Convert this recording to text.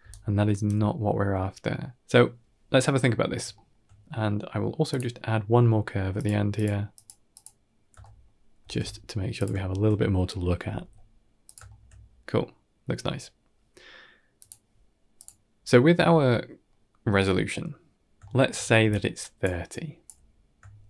And that is not what we're after. So let's have a think about this. And I will also just add one more curve at the end here, just to make sure that we have a little bit more to look at. Cool, looks nice. So with our resolution, let's say that it's 30.